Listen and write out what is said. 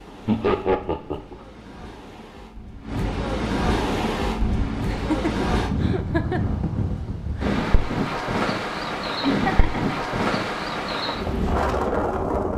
(no speech)